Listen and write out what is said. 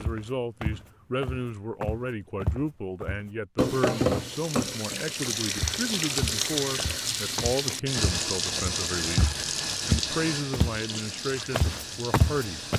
As a result, these revenues were already quadrupled, and yet the burden was so much more equitably distributed than before that all the kingdoms felt a sense of relief, and the praises of my administration were hearty.